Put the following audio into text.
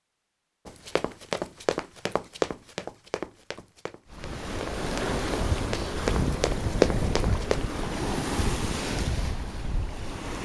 (no speech)